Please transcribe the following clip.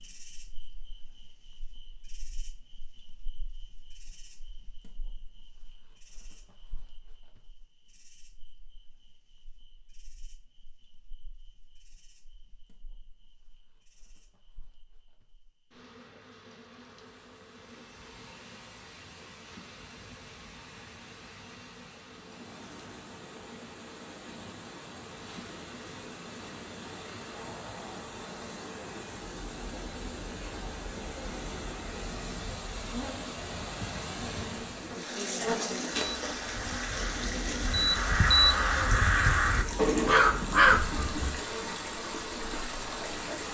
(no speech)